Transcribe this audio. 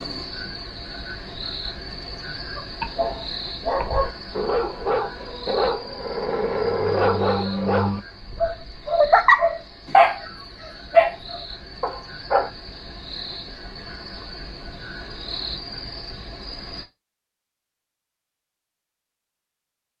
(no speech)